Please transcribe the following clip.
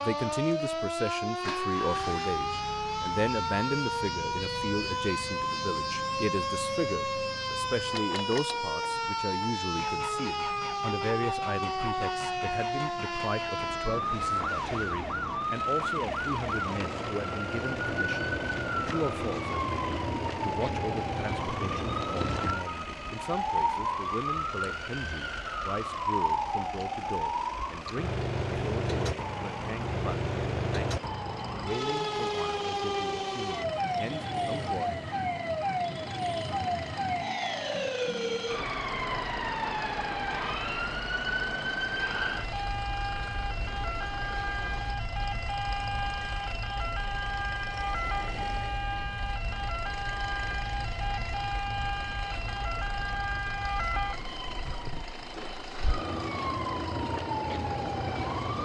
They continued this procession for 3 or 4 days, and then abandoned the figure in a field adjacent to the village. It is disfigured, especially in those parts which are usually concealed. Under various idle pretexts, it had been deprived of its 12 pieces of artillery, and also of 300 men who had been given the commission, true or false, to watch over the transportation of corn to Normandy. In some places, the women collect henji, rice gruel, from door to door, and drink it before they let from a tank butt at night, rolling for a while as they do accumulate, hence some water.